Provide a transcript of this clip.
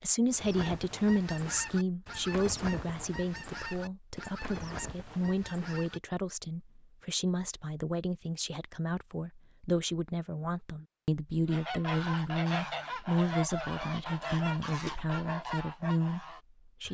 As soon as Hetty had determined on a scheme, she rose from the grassy bank of the pool, took up her basket, and went on her way to Treddleston, for she must buy the wedding things she had come out for, though she would never want them. The beauty of the riven green, more visible than it had been in the overpowering flood of noon, she